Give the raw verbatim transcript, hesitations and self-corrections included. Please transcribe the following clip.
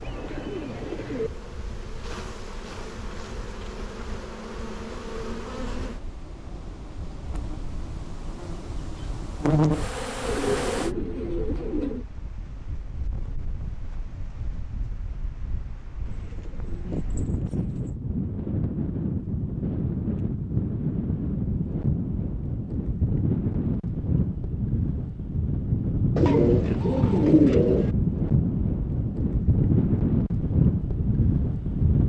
(no speech)